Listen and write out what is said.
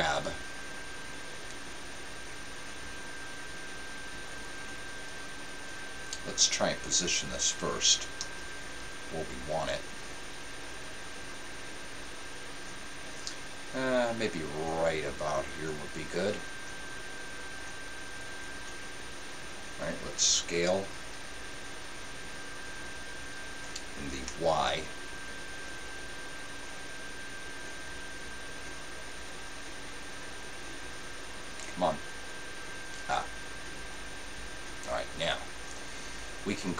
grab. Let's try and position this first where we want it. Maybe right about here would be good. Alright, let's scale in the Y. Come on. Alright, now we can